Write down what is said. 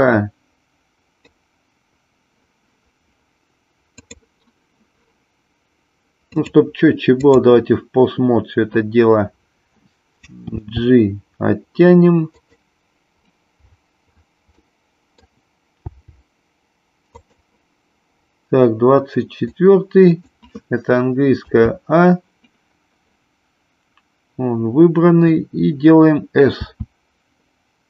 Ну, чтобы четче было, давайте в полсмод все это дело G оттянем. Так, 24-й. Это английское А. Он выбранный. И делаем S.